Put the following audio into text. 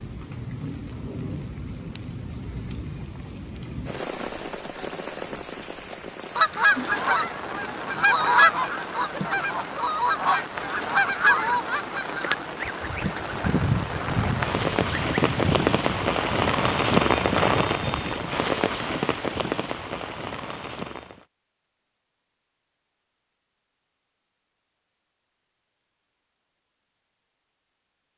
(no speech)